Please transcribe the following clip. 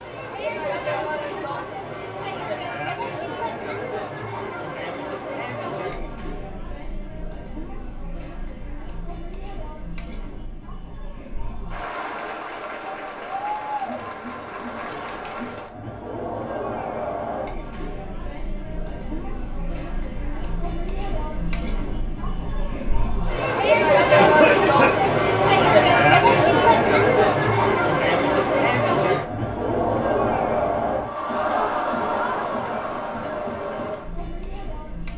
(no speech)